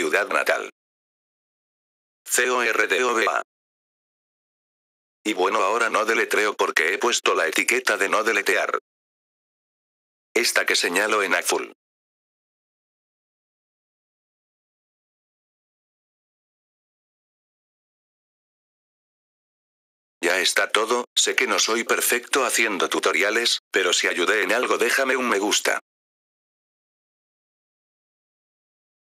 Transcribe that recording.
Ciudad natal. CORDOVA. Y bueno, ahora no deletreo porque he puesto la etiqueta de no deletear. Esta que señalo en azul. Ya está todo. Sé que no soy perfecto haciendo tutoriales, pero si ayudé en algo déjame un me gusta.